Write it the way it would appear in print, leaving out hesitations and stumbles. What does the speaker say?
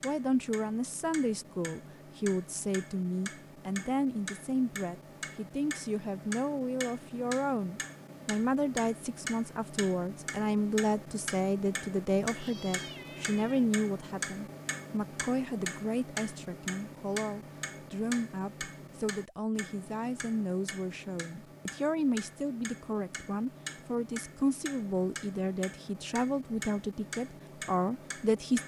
"Why don't you run a Sunday school?" he would say to me, and then in the same breath, "He thinks you have no will of your own." My mother died 6 months afterwards, and I am glad to say that to the day of her death, she never knew what happened. McCoy had a great astrakhan, hollow, drawn up, so that only his eyes and nose were showing. The theory may still be the correct one, for it is conceivable either that he traveled without a ticket, or that he